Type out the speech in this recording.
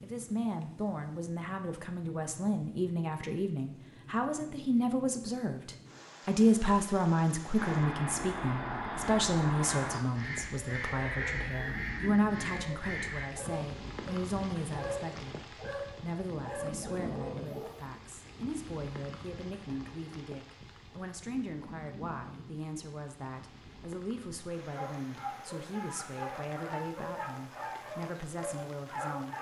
If this man, Thorne, was in the habit of coming to West Lynne evening after evening, how is it that he never was observed? Ideas pass through our minds quicker than we can speak them, especially in these sorts of moments, was the reply of Richard Hare. You are not attaching credit to what I say. It is only as I expected. Nevertheless, I swear that I relate the facts. In his boyhood, he had been nicknamed Leafy Dick, and when a stranger inquired why, the answer was that, as a leaf was swayed by the wind, so he was swayed by everybody about him, never possessing a will of his own.